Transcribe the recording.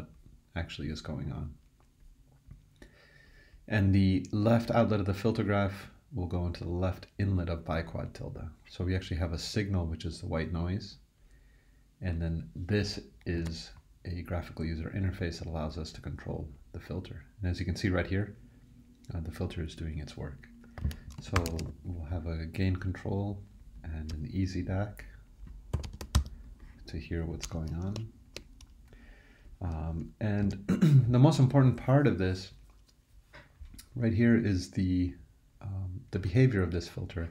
actually is going on. And the left outlet of the filter graph will go into the left inlet of biquad tilde. So we actually have a signal, which is the white noise. And then this is a graphical user interface that allows us to control the filter. And as you can see right here, the filter is doing its work. So we'll have a gain control and an easy DAC to hear what's going on. And the most important part of this right here is the behavior of this filter.